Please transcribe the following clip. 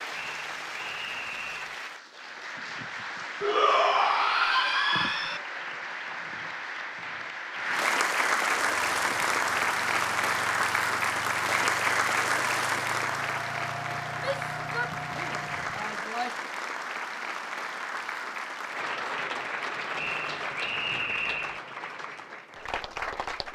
(no speech)